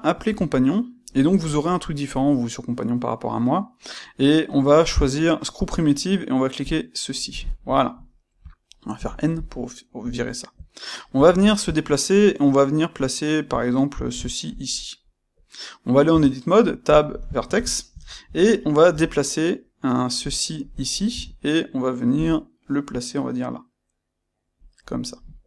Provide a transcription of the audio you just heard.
appeler compagnon, et donc vous aurez un truc différent, vous, sur compagnon par rapport à moi, et on va choisir screw primitive, et on va cliquer ceci, voilà. On va faire N pour virer ça. On va venir se déplacer, et on va venir placer, par exemple, ceci ici. On va aller en Edit Mode, Tab, Vertex, et on va déplacer ceci ici, et on va venir le placer, on va dire là. Comme ça.